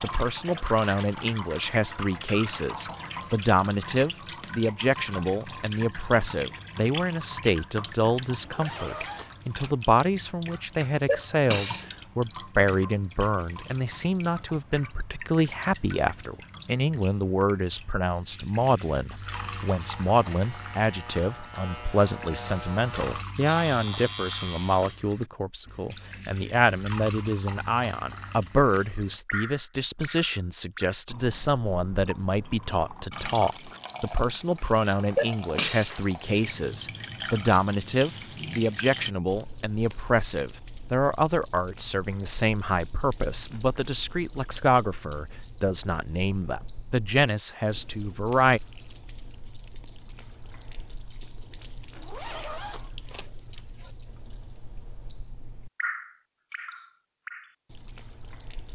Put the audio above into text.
The personal pronoun in English has 3 cases: the dominative, the objectionable, and the oppressive. They were in a state of dull discomfort until the bodies from which they had exhaled were buried and burned, and they seemed not to have been particularly happy afterward. In England the word is pronounced maudlin, whence maudlin, adjective, unpleasantly sentimental. The ion differs from the molecule, the corpuscle, and the atom in that it is an ion. A bird whose thievish disposition suggested to someone that it might be taught to talk. The personal pronoun in English has 3 cases: the dominative, the objectionable, and the oppressive. There are other arts serving the same high purpose, but the discreet lexicographer does not name them. The genus has 2 varieties.